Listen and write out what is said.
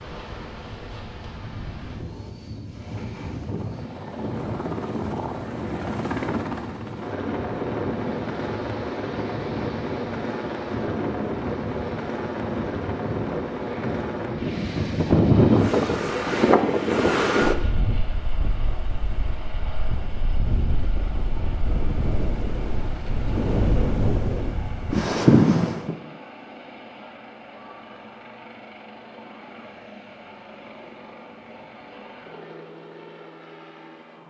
(no speech)